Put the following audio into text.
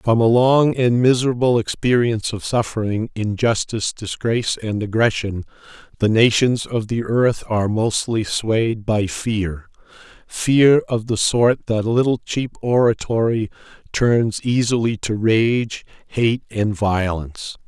From a long and miserable experience of suffering, injustice, disgrace, and aggression, the nations of the earth are mostly swayed by fear. Fear of the sort that a little cheap oratory turns easily to rage, hate, and violence.